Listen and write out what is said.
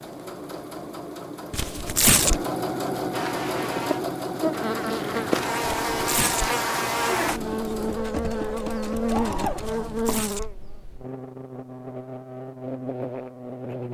(no speech)